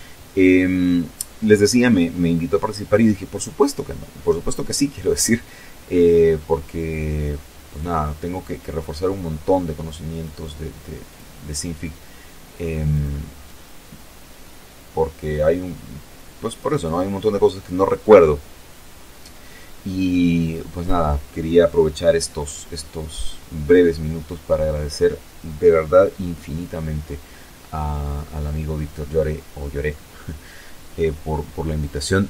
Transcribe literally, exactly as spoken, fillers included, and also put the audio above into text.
Eh, les decía, me, me invitó a participar y dije, por supuesto que no, por supuesto que sí, quiero decir, eh, porque pues nada, tengo que, que reforzar un montón de conocimientos de, de, de Synfig, eh, porque hay un, pues por eso, ¿no? Hay un montón de cosas que no recuerdo. Y pues nada, quería aprovechar estos, estos breves minutos para agradecer de verdad infinitamente a, al amigo Víctor Llore, o Lloré, eh, por, por la invitación.